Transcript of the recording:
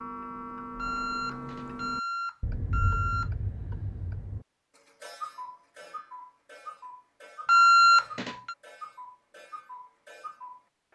(no speech)